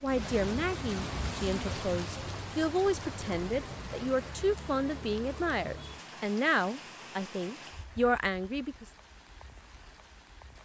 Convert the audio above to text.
Why, dear Maggie, she interposed, you have always pretended that you are too fond of being admired, and now, I think, you are angry because